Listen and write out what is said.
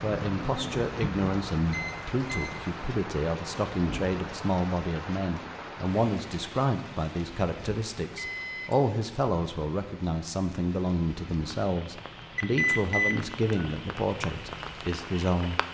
where imposture, ignorance and brutal cupidity are the stock in trade of a small body of men, and one is described by these characteristics, all his fellows will recognize something belonging to themselves, and each will have a misgiving that the portrait is his own.